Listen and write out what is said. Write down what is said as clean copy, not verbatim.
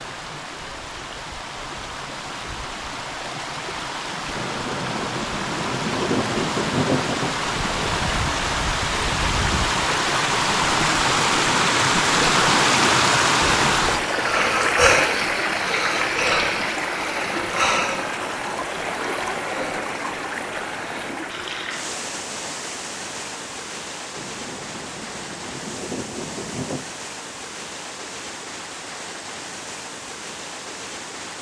(no speech)